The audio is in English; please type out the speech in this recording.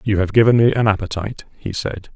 "You have given me an appetite," he said.